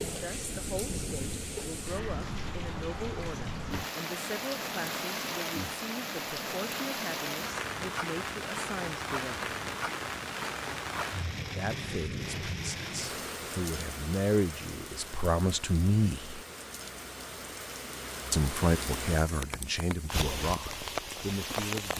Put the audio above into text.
Thus, the whole state will grow up in a noble order, and the several classes will receive the proportionate happiness which nature assigns to them. That famous princess who would have married you is promised to me. Some frightful cavern and chained him to a rock. In the field